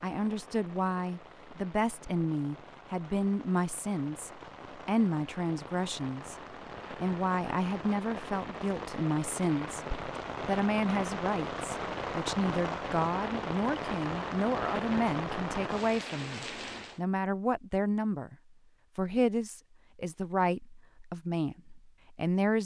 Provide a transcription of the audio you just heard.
I understood why the best in me had been my sins and my transgressions, and why I had never felt guilt in my sins, that a man has rights which neither God nor king nor other men can take away from him, no matter what their number. For his is the right of man, and there is